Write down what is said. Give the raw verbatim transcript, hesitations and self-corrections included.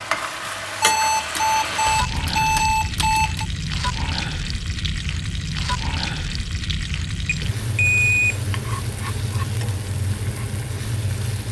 (no speech)